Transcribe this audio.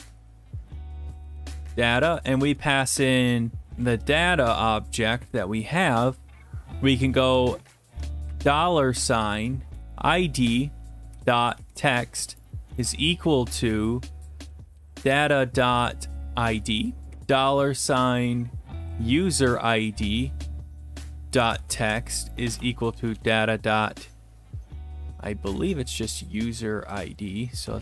data, and we pass in the data object that we have, we can go $id.text is equal to data.id, $user ID dot text is equal to data dot, I believe it's just user ID. So